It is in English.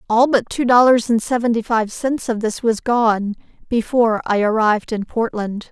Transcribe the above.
All but $2.75 of this was gone before I arrived in Portland.